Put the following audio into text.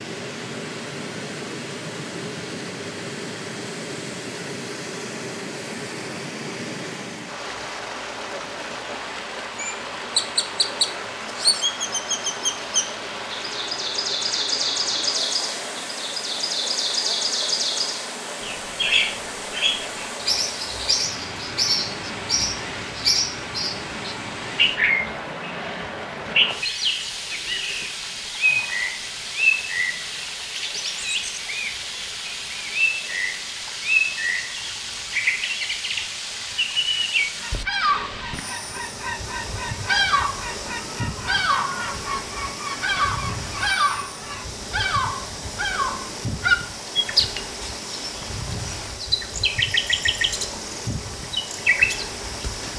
(no speech)